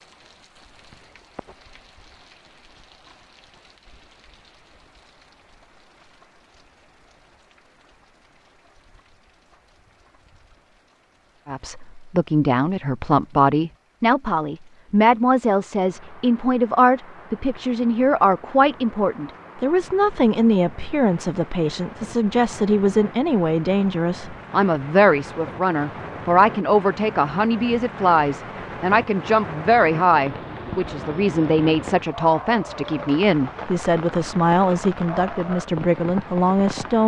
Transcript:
Perhaps looking down at her plump body. Now, Polly, Mademoiselle says, in point of art, the pictures in here are quite important. There was nothing in the appearance of the patient to suggest that he was in any way dangerous. I'm a very swift runner, for I can overtake a honeybee as it flies, and I can jump very high, which is the reason they made such a tall fence to keep me in, he said with a smile as he conducted Mr. Briggerland along a stone